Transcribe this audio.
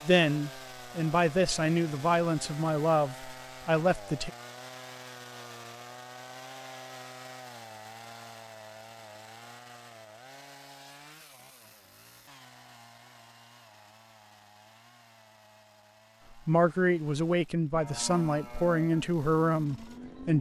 Then, and by this I knew the violence of my love, I left the table. Marguerite was awakened by the sunlight pouring into her room.